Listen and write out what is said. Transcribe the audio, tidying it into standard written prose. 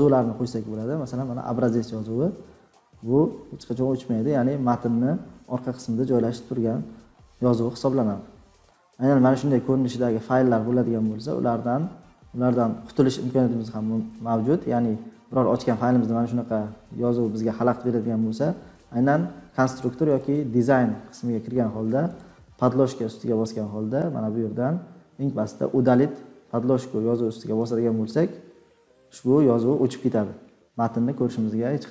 yozuvlarni qo'ysak bo'ladi. Masalan, mana obrazes yozuvi. Bu hech qachon o'chmaydi, ya'ni matnni orqa qismida joylashib turgan yozuv hisoblanadi. Aynan mana shunday ko'rinishidagi fayllar bo'ladigan bo'lsa, ulardan qutulish imkoniyatimiz ham mavjud. Ya'ni biror ochgan faylimizda mana shunaqa yozuv bizga xalaqit beradigan bo'lsa, aynan konstruktor yoki dizayn qismiga kirgan holda, podloshka ustiga bosgan holda, mana bu yerdan eng pastda udalit podloshka yozuv ustiga bosadigan bo'lsak, ushbu yozuv o'chib ketadi. Matnni ko'rishimizga hech